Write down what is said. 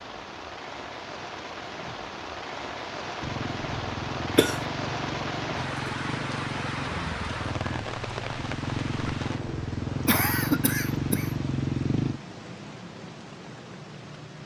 (no speech)